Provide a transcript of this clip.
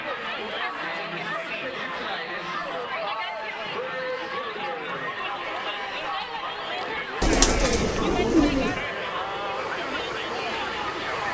(no speech)